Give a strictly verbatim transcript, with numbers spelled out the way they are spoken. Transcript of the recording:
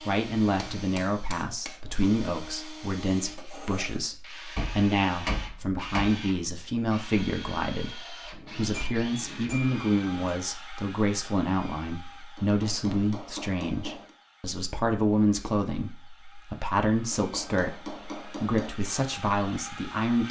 Right and left of the narrow pass between the oaks were dense bushes, and now, from behind these, a female figure glided, whose appearance, even in the gloom, was, though graceful in outline, noticeably strange, as was part of a woman's clothing, a patterned silk skirt, gripped with such violence that the iron